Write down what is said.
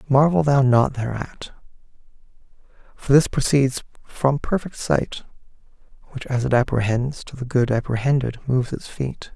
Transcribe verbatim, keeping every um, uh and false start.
Marvel thou not thereat, for this proceeds from perfect sight, which as it apprehends to the good apprehended moves its feet.